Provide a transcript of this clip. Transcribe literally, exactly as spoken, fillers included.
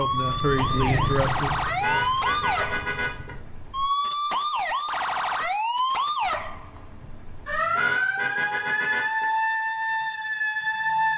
hurriedly interrupted.